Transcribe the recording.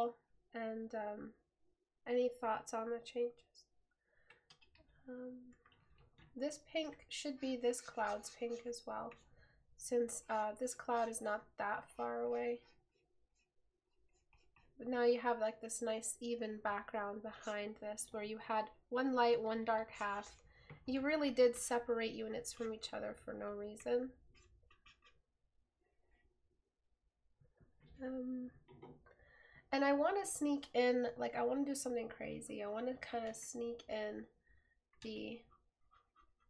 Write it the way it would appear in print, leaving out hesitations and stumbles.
And any thoughts on the changes? This pink should be this cloud's pink as well, since this cloud is not that far away. But now you have like this nice even background behind this, where you had one light, one dark half. You really did separate units from each other for no reason. And I want to sneak in, like I want to do something crazy. I want to kind of sneak in the